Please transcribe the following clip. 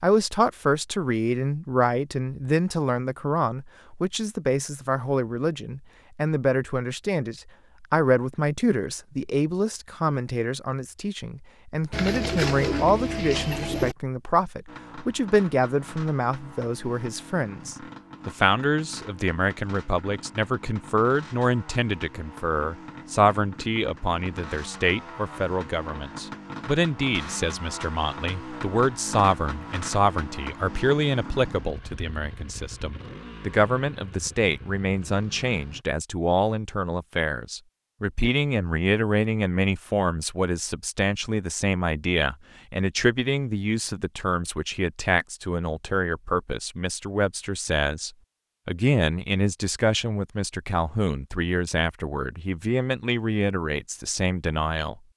I was taught first to read and write and then to learn the Quran, which is the basis of our holy religion, and the better to understand it, I read with my tutors, the ablest commentators on its teaching, and committed to memory all the traditions respecting the Prophet, which have been gathered from the mouth of those who were his friends. The founders of the American republics never conferred nor intended to confer sovereignty upon either their state or federal governments. But indeed, says Mr. Motley, the words sovereign and sovereignty are purely inapplicable to the American system. The government of the state remains unchanged as to all internal affairs. Repeating and reiterating in many forms what is substantially the same idea, and attributing the use of the terms which he attacks to an ulterior purpose, Mr. Webster says, again, in his discussion with Mr. Calhoun 3 years afterward, he vehemently reiterates the same denial.